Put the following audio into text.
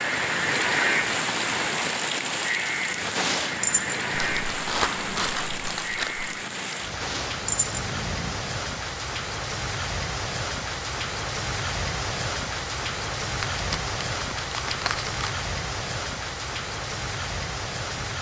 (no speech)